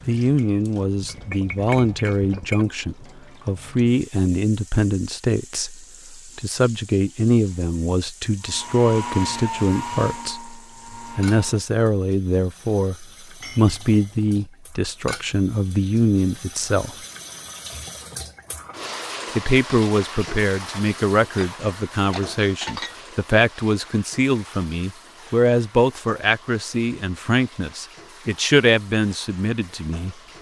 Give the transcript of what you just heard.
The Union was the voluntary junction of free and independent states. To subjugate any of them was to destroy constituent parts, and necessarily, therefore, must be the destruction of the Union itself. A paper was prepared to make a record of the conversation. The fact was concealed from me, whereas both for accuracy and frankness it should have been submitted to me,